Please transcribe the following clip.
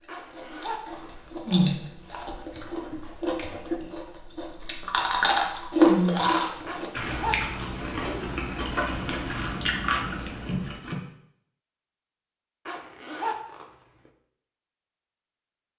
(no speech)